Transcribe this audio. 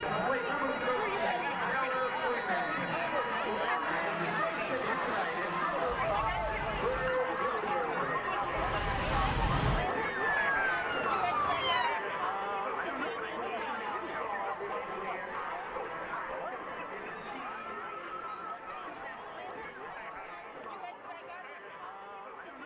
(no speech)